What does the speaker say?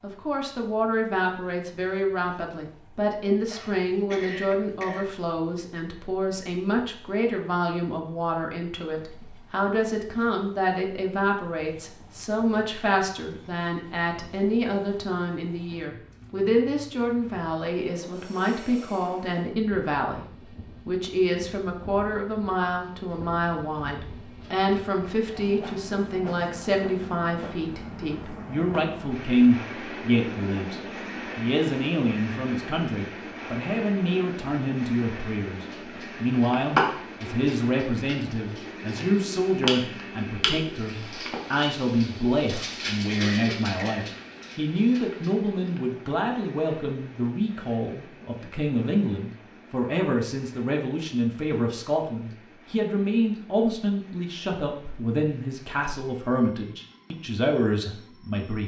Of course the water evaporates very rapidly, but in the spring when the Jordan overflows and pours a much greater volume of water into it, how does it come that it evaporates so much faster than at any other time in the year? Within this Jordan Valley is what might be called an inner valley, which is from 1/4 mile to a mile wide, and from 50 to something like 75 feet deep. Your rightful king yet lives. He is an alien from his country, but heaven may return him to your prayers. Meanwhile, as his representative, as your soldier and protector, I shall be blessed in wearing out my life. He knew that noblemen would gladly welcome the recall of the King of England, for ever since the revolution in favour of Scotland, he had remained obstinately shut up within his castle of Hermitage. Each is ours, my brave